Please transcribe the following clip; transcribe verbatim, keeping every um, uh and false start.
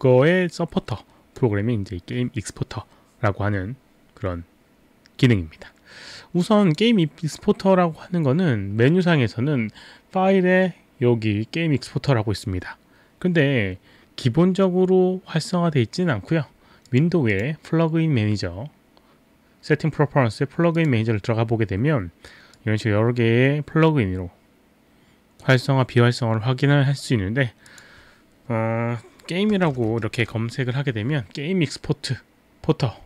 그거의 서포터 프로그램이 이제 게임 익스포터라고 하는 그런 기능입니다. 우선 게임 익스포터라고 하는 거는 메뉴상에서는 파일에 여기 게임 익스포터라고 있습니다. 근데 기본적으로 활성화되어 있지는 않고요. 윈도우의 플러그인 매니저, 세팅 프레퍼런스의 플러그인 매니저를 들어가 보게 되면 이런 식으로 여러 개의 플러그인으로 활성화, 비활성화를 확인을 할 수 있는데 어, 게임이라고 이렇게 검색을 하게 되면 게임 익스포트 포터